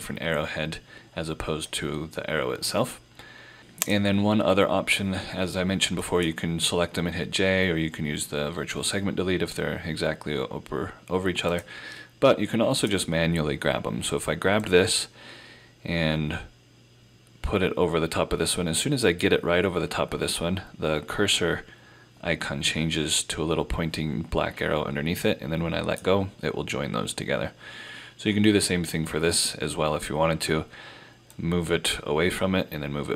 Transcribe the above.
different arrowhead as opposed to the arrow itself. And then one other option, as I mentioned before, you can select them and hit J, or you can use the virtual segment delete if they're exactly over each other. But you can also just manually grab them. So if I grabbed this and put it over the top of this one, as soon as I get it right over the top of this one, the cursor icon changes to a little pointing black arrow underneath it, and then when I let go, it will join those together. So you can do the same thing for this as well if you wanted to. Move it away from it and then move it